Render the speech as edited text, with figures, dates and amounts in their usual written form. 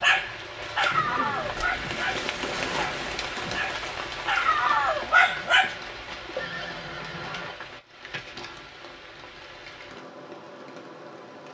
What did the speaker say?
(no speech)